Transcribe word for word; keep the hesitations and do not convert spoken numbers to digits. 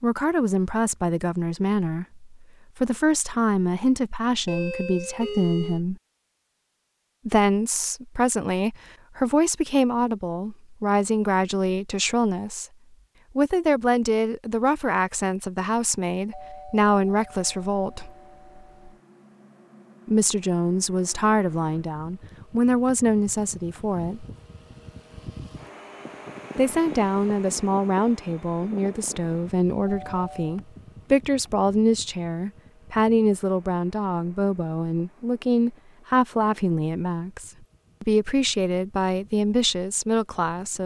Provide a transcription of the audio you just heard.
Ricardo was impressed by the governor's manner. For the first time, a hint of passion could be detected in him. Thence, presently, her voice became audible, rising gradually to shrillness. With it there blended the rougher accents of the housemaid, now in reckless revolt. Mister Jones was tired of lying down, when there was no necessity for it. They sat down at a small round table near the stove and ordered coffee. Victor sprawled in his chair, patting his little brown dog, Bobo, and looking half-laughingly at Max. To be appreciated by the ambitious middle class of